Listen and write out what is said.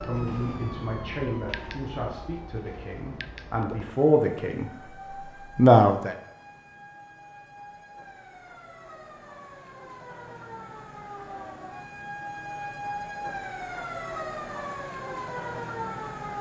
Come into my chamber, you shall speak to the king, and before the king. Now then.